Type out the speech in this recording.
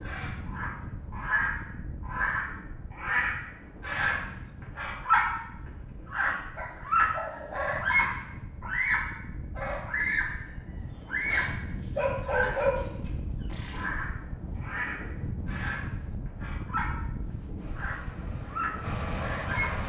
(no speech)